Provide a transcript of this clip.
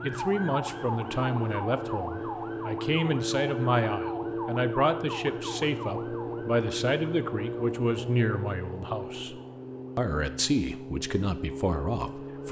It 3 months from the time when I left home, I came in sight of my isle, and I brought the ship safe up by the side of the creek which was near my old house. Fire at sea, which could not be far off,